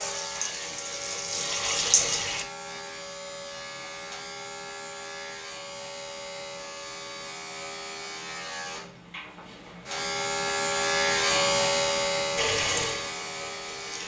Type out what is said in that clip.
(no speech)